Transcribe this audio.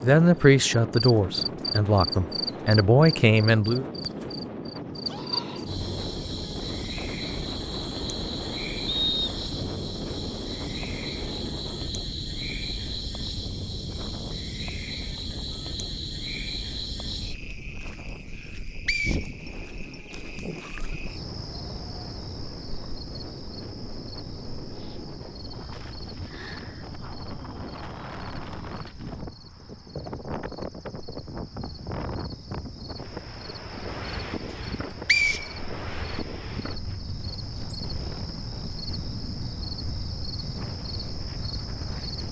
Then the priest shut the doors and locked them, and a boy came and blew.